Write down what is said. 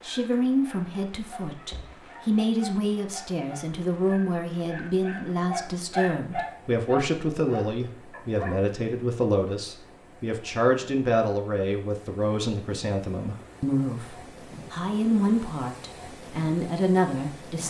Shivering from head to foot, he made his way upstairs into the room where he had been last disturbed. We have worshipped with the lily, we have meditated with the lotus, we have charged in battle array with the rose and the chrysanthemum. Move, high in one part, and at another descend.